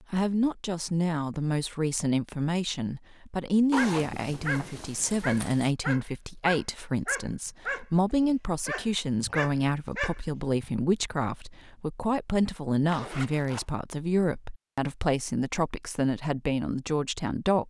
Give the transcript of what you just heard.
I have not just now the most recent information, but in the year 1857 and 1858, for instance, mobbing and prosecutions growing out of a popular belief in witchcraft were quite plentiful enough in various parts of Europe, out of place in the tropics than it had been on the Georgetown dock.